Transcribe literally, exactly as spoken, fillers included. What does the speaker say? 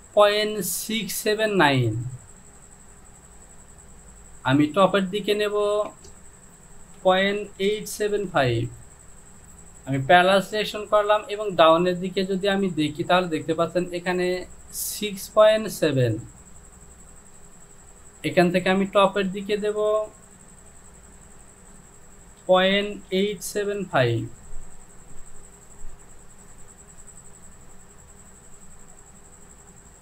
Point six seven nine. আমি টপের দিকে নেব পয়েন্ট এইট সেভেন ফাইভ। আমি প্যারালাল সিলেকশন করলাম এবং ডাউনের দিকে যদি আমি দেখি তাহলে দেখতে পাচ্ছেন এখানে সিক্স পয়েন্ট সেভেন। এখান থেকে আমি টপের দিকে দেব পয়েন্ট এইট সেভেন ফাইভ।